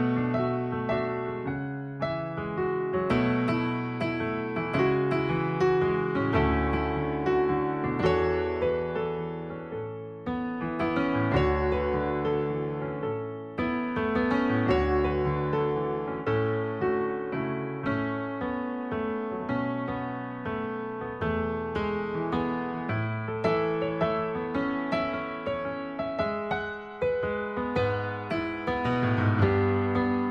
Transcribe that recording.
(no speech)